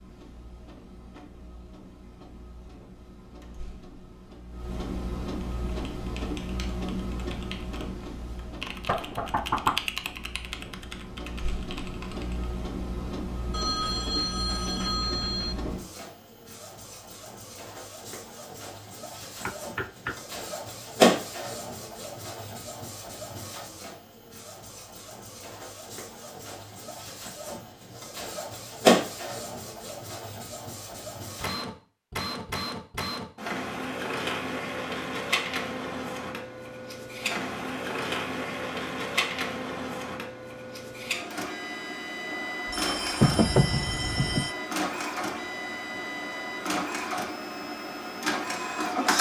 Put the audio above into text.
(no speech)